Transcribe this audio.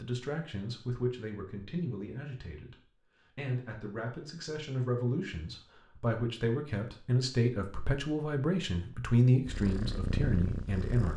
the distractions with which they were continually agitated, and at the rapid succession of revolutions by which they were kept in a state of perpetual vibration between the extremes of tyranny and anarchy.